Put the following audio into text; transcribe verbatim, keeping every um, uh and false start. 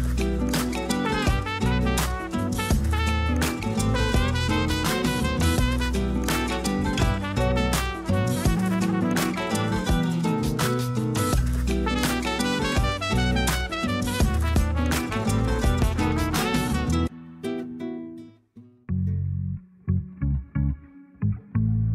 (no speech)